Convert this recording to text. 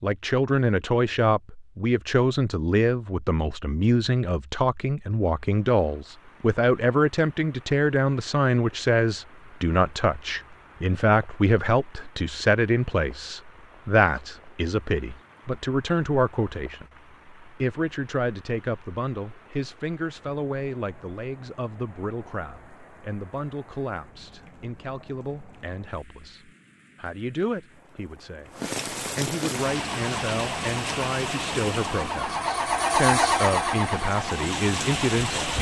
Like children in a toy shop, we have chosen to live with the most amusing of talking and walking dolls, without ever attempting to tear down the sign which says, "Do not touch." In fact, we have helped to set it in place. That is a pity. But to return to our quotation. If Richard tried to take up the bundle, his fingers fell away like the legs of the brittle crab, and the bundle collapsed, incalculable and helpless. "How do you do it?" he would say. And he would right Annabelle and try to still her protests. Sense of incapacity is impudence